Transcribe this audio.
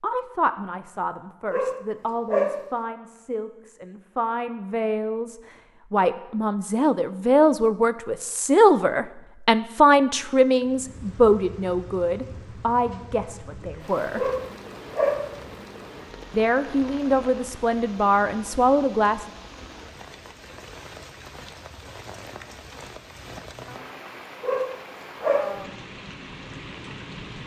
I thought when I saw them first that all those fine silks and fine veils, why, Mademoiselle, their veils were worked with silver, and fine trimmings boded no good. I guessed what they were. There he leaned over the splendid bar and swallowed a glass.